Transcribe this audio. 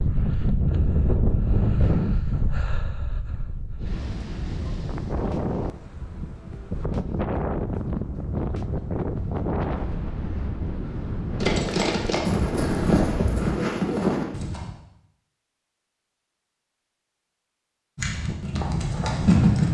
(no speech)